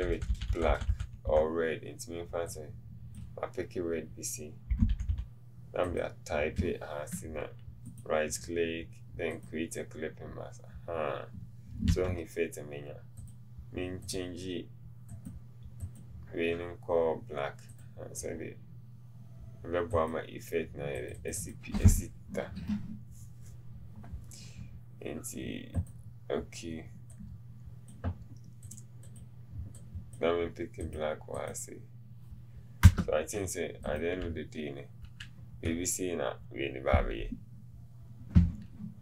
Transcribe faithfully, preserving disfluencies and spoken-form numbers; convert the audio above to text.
with black or red into my fancy. I pick a red P C. I'm going to type it as in a right click, then create a clipping mask. Uh-huh. So he fit a menu. Mean change it. We don't call black. And so the web effect na S C P S C T. Okay. Now I'm picking black what I say. So I think say at the end of the day, we be seeing that we in the baby.